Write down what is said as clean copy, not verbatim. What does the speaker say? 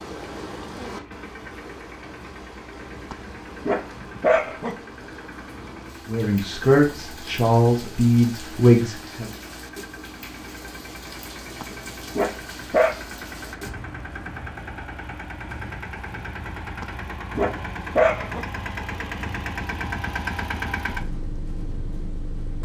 Wearing skirts, shawls, beads, wigs.